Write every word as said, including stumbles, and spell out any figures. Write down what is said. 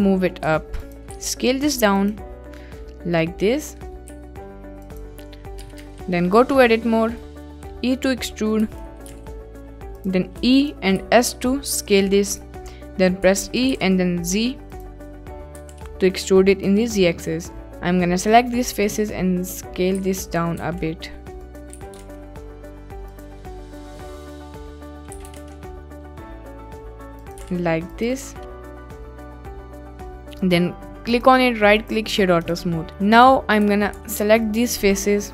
move it up, scale this down like this, then go to edit mode, E to extrude, then E and S to scale this, then press E and then Z to extrude it in the Z axis. I'm gonna select these faces and scale this down a bit. Like this. Then click on it, right click, shade auto smooth. Now I'm gonna select these faces